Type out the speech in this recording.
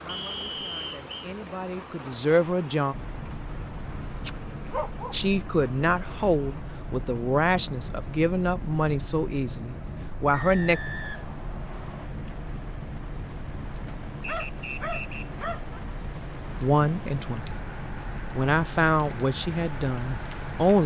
I'm of the kind that if anybody could deserve her junk, she could not hold with the rashness of giving up money so easily, while her neck. $1.20. When I found what she had done, only